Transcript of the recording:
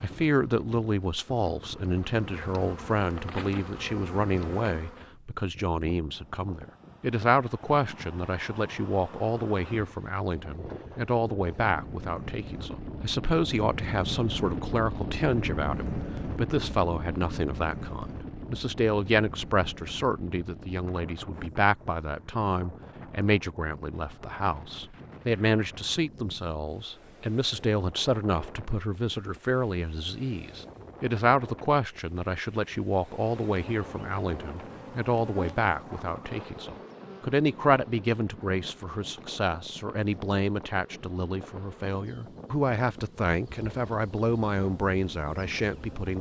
I fear that Lily was false, and intended her old friend to believe that she was running away because John Eames had come there. It is out of the question that I should let you walk all the way here from Allington, and all the way back, without taking some. I suppose he ought to have some sort of clerical tinge about him, but this fellow had nothing of that kind. Mrs. Dale again expressed her certainty that the young ladies would be back by that time, and Major Grantly left the house. They had managed to seat themselves, and Mrs. Dale had said enough to put her visitor fairly at his ease. It is out of the question that I should let you walk all the way here from Allington, and all the way back, without taking some. Could any credit be given to Grace for her success, or any blame attached to Lily for her failure? Who I have to thank, and if ever I blow my own brains out, I shan't be putting